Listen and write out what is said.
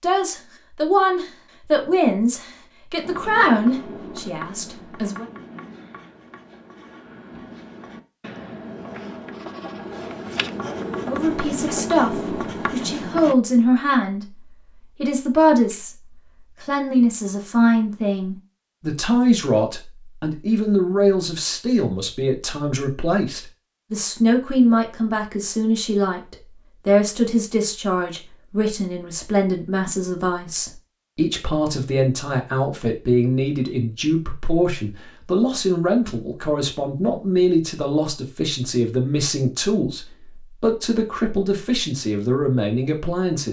Does the one that wins get the crown? She asked as well. Over a piece of stuff which she holds in her hand. It is the bodice. Cleanliness is a fine thing. The ties rot, and even the rails of steel must be at times replaced. The Snow Queen might come back as soon as she liked. There stood his discharge, written in resplendent masses of ice. Each part of the entire outfit being needed in due proportion, the loss in rental will correspond not merely to the lost efficiency of the missing tools, but to the crippled efficiency of the remaining appliances.